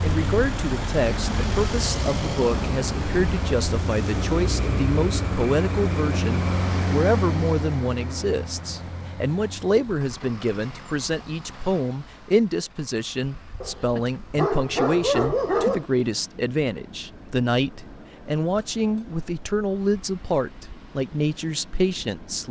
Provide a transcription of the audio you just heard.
In regard to the text, the purpose of the book has appeared to justify the choice of the most poetical version wherever more than one exists, and much labor has been given to present each poem in disposition, spelling, and punctuation to the greatest advantage. The night, and watching with eternal lids apart, like nature's patient